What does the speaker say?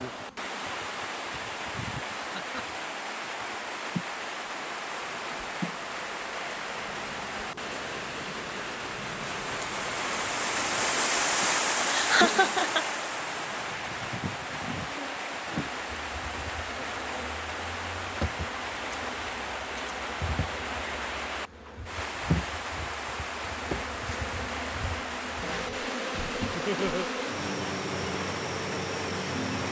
(no speech)